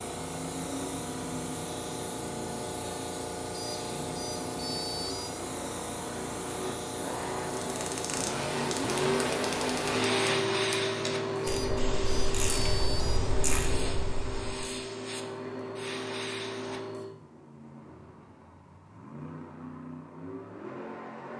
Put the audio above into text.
(no speech)